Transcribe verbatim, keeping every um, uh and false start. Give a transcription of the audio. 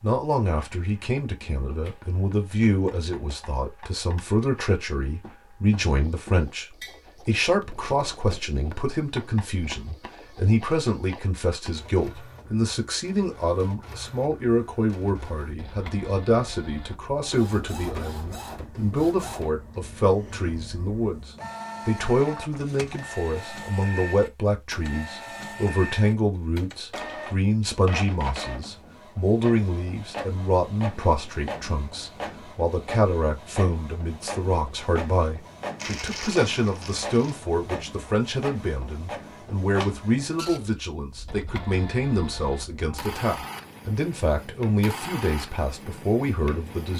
Not long after, he came to Canada, and with a view, as it was thought, to some further treachery, rejoined the French. A sharp cross-questioning put him to confusion, and he presently confessed his guilt. In the succeeding autumn, a small Iroquois war party had the audacity to cross over to the island and build a fort of felled trees in the woods. They toiled through the naked forest, among the wet black trees, over tangled roots, green spongy mosses, moldering leaves, and rotten prostrate trunks, while the cataract foamed amidst the rocks hard by. They took possession of the stone fort which the French had abandoned, and where with reasonable vigilance they could maintain themselves against attack. And in fact, only a few days passed before we heard of the